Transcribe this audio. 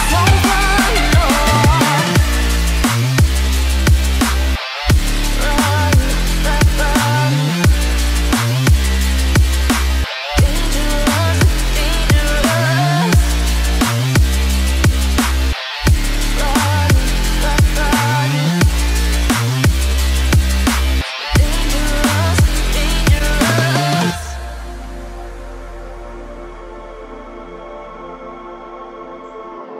(no speech)